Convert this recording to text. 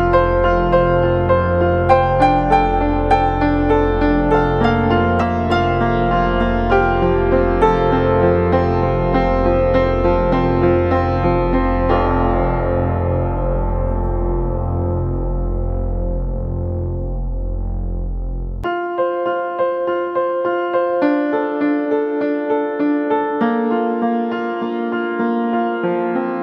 (no speech)